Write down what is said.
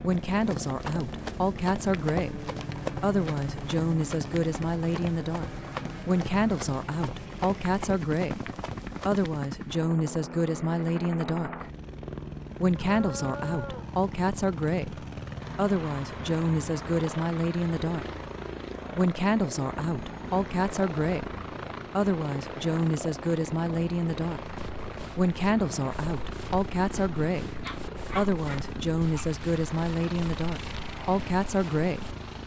When candles are out, all cats are grey. Otherwise, Joan is as good as my lady in the dark. When candles are out, all cats are grey. Otherwise, Joan is as good as my lady in the dark. When candles are out, all cats are grey. Otherwise, Joan is as good as my lady in the dark. When candles are out, all cats are grey. Otherwise, Joan is as good as my lady in the dark. When candles are out, all cats are grey. Otherwise, Joan is as good as my lady in the dark. All cats are grey.